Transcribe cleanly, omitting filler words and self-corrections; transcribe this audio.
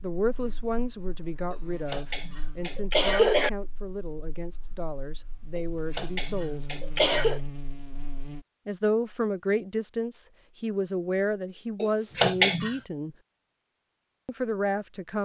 The worthless ones were to be got rid of, and since dogs count for little against dollars, they were to be sold. As though from a great distance he was aware that he was being beaten, for the raft to come